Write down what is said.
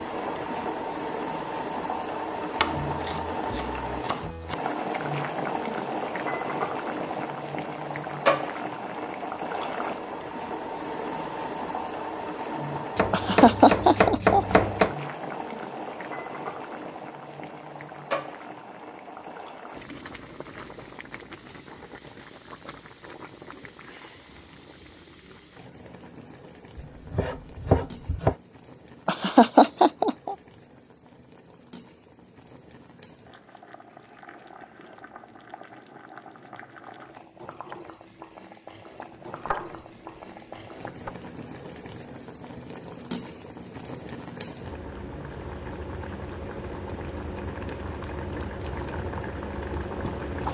(no speech)